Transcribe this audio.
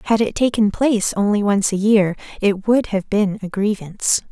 Had it taken place only once a year, it would have been a grievance.